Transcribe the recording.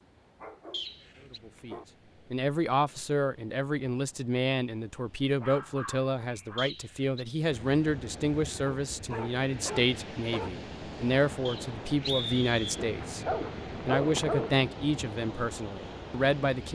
Notable feat. And every officer and every enlisted man in the torpedo boat flotilla has the right to feel that he has rendered distinguished service to the United States Navy, and therefore to the people of the United States. And I wish I could thank each of them personally. Read by the